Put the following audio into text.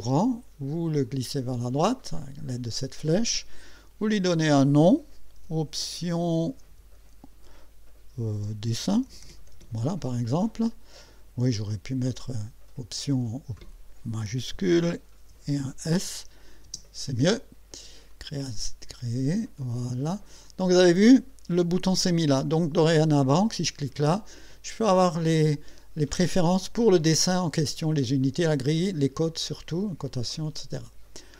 prend, vous le glissez vers la droite à l'aide de cette flèche, vous lui donnez un nom, option dessin, voilà par exemple. Oui, j'aurais pu mettre option majuscule et un S, c'est mieux. Créer, voilà. Donc vous avez vu, le bouton s'est mis là. Donc dorénavant, si je clique là, je peux avoir les préférences pour le dessin en question, les unités, la grille, les codes surtout, cotation, etc.